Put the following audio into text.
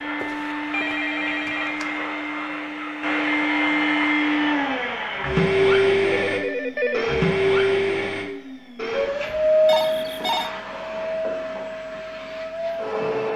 (no speech)